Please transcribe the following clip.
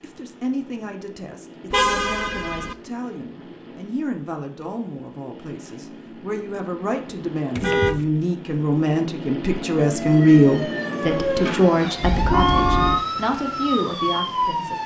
If there's anything I detest, it's the Americanized Italian. And here in Valedolmo, of all places, where you have a right to demand something unique and romantic and picturesque and real. To George at the cottage, not a few of the occupants of